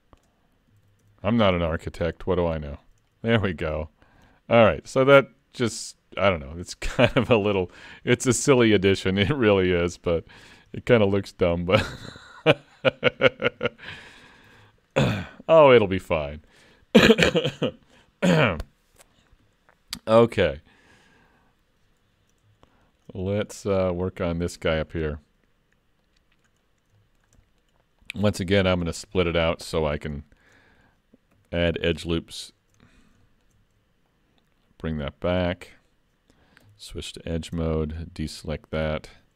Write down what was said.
I'm not an architect. What do I know? There we go. All right, so that just, I don't know. It's kind of a little, it's a silly addition. It really is, but it kind of looks dumb, but oh, it'll be fine. Okay. Let's work on this guy up here. Once again, I'm going to split it out so I can add edge loops. Bring that back. Switch to edge mode. Deselect that.